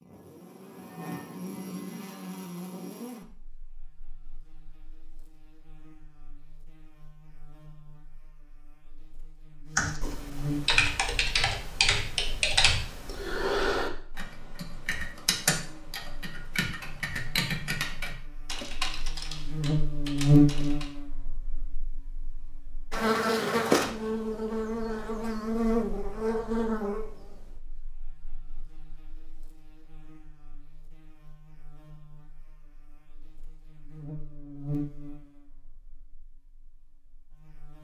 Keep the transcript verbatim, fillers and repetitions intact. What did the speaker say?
(no speech)